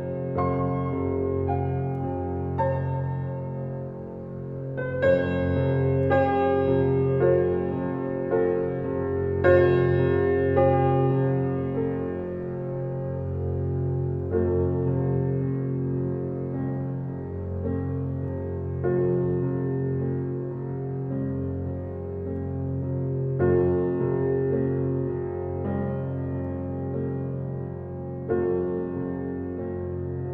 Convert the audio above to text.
(no speech)